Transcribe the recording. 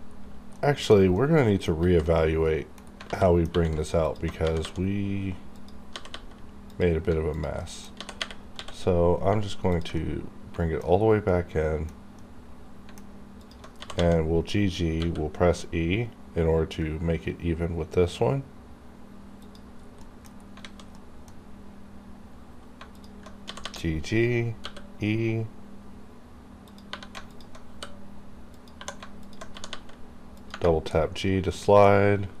Actually, we're going to need to reevaluate how we bring this out because we made a bit of a mess. So I'm just going to bring it all the way back in, and we'll press E in order to make it even with this one. GG, E, double tap G to slide.